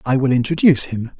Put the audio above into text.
I will introduce him.